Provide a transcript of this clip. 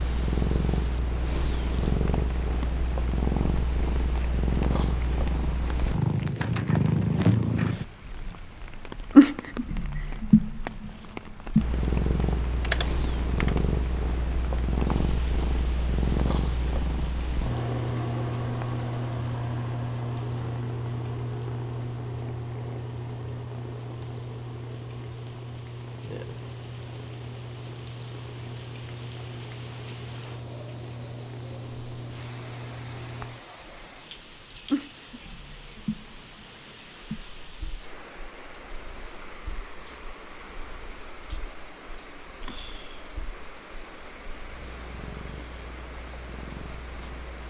(no speech)